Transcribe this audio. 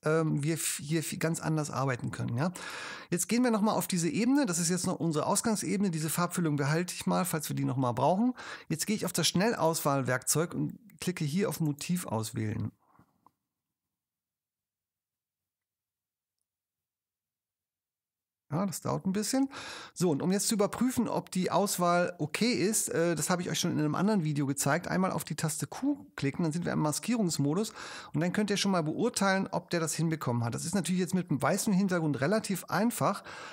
wir hier ganz anders arbeiten können. Ja? Jetzt gehen wir nochmal auf diese Ebene. Das ist jetzt noch unsere Ausgangsebene. Diese Farbfüllung behalte ich mal, falls wir die nochmal brauchen. Jetzt gehe ich auf das Schnellauswahlwerkzeug und klicke hier auf Motiv auswählen. Ja, das dauert ein bisschen. So, und um jetzt zu überprüfen, ob die Auswahl okay ist, das habe ich euch schon in einem anderen Video gezeigt, einmal auf die Taste Q klicken, dann sind wir im Maskierungsmodus und dann könnt ihr schon mal beurteilen, ob der das hinbekommen hat. Das ist natürlich jetzt mit einem weißen Hintergrund relativ einfach,